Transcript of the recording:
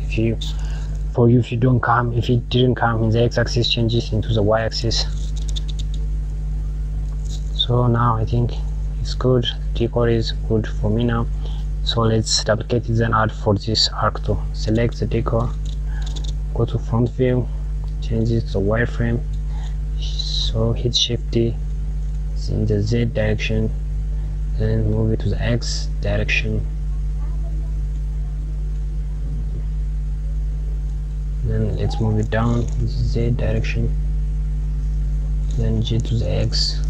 if you didn't come in the x-axis, changes into the y-axis. So now I think it's good. Decor is good for me now. So let's duplicate it and add for this arc too. Select the decor, go to front view, change it to wireframe. So hit Shift D in the Z direction, then move it to the X direction, then let's move it down to the Z direction, then G to the X,